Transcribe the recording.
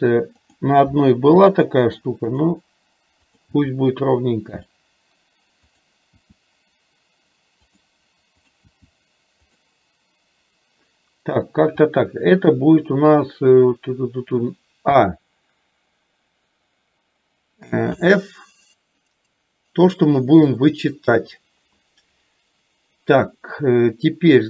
на одной была такая штука, но пусть будет ровненько. Так, как-то так. Это будет у нас F, то, что мы будем вычитать. Так, теперь,